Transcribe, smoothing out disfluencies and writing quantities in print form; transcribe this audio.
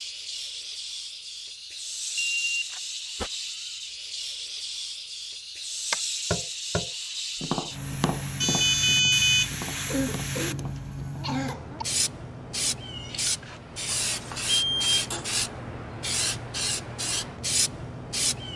(no speech)